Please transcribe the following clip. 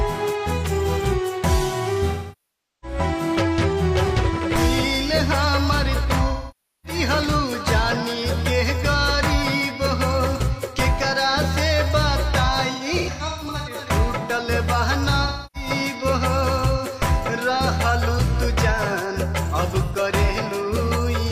(no speech)